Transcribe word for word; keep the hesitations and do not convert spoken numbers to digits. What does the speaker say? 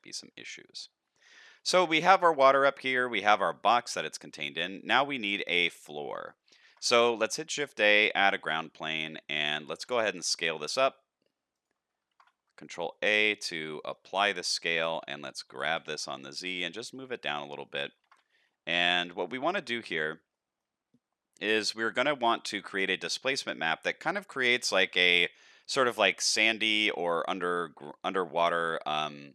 be some issues. So we have our water up here. We have our box that it's contained in. Now we need a floor. So let's hit Shift A, add a ground plane, and let's go ahead and scale this up. Control A to apply the scale, and let's grab this on the Z and just move it down a little bit. And what we want to do here is we're going to want to create a displacement map that kind of creates like a sort of like sandy or under underwater um,